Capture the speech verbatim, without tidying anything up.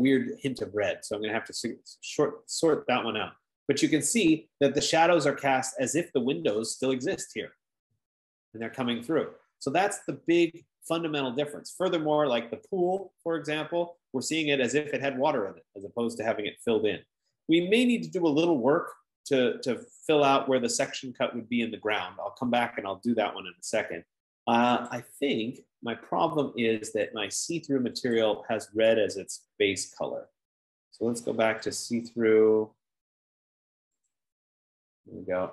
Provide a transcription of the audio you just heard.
weird hint of red. So I'm gonna have to short, sort that one out. But you can see that the shadows are cast as if the windows still exist here and they're coming through. So that's the big fundamental difference. Furthermore, like the pool, for example, we're seeing it as if it had water in it, as opposed to having it filled in. We may need to do a little work to, to fill out where the section cut would be in the ground. I'll come back and I'll do that one in a second. Uh, I think my problem is that my see-through material has red as its base color. So let's go back to see-through. There we go.